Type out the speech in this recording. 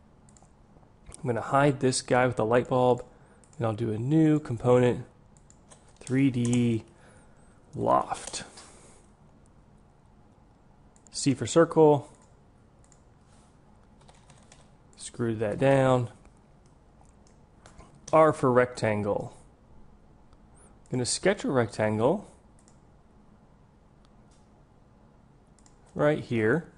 I'm going to hide this guy with the light bulb, and I'll do a new component, 3D loft. C for circle. Screw that down. R for rectangle. I'm going to sketch a rectangle right here.